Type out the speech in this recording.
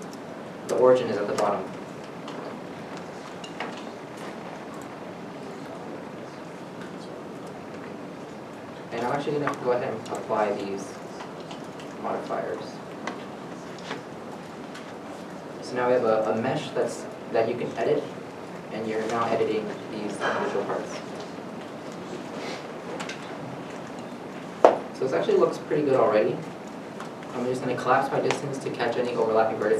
The origin is at the bottom. And I'm actually going to go ahead and apply these modifiers. So now we have a mesh that you can edit, and you're now editing these individual parts. So this actually looks pretty good already. I'm just going to collapse my distance to catch any overlapping vertices.